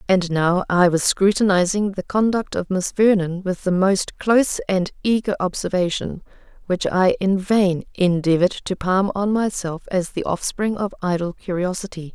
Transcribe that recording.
And now I was scrutinizing the conduct of Miss Vernon with the most close and eager observation, which I in vain endeavoured to palm on myself as the offspring of idle curiosity.